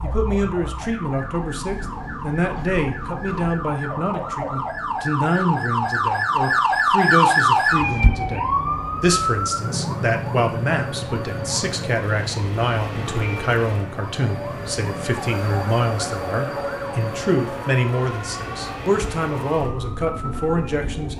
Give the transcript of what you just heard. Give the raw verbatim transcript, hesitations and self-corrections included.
He put me under his treatment October sixth, and that day cut me down by hypnotic treatment to nine grains a day, or three doses of three grains a day. This, for instance, that while the maps put down six cataracts in the Nile between Cairo and Khartoum, say at fifteen hundred miles there are, in truth, many more than six. Worst time of all was a cut from four injections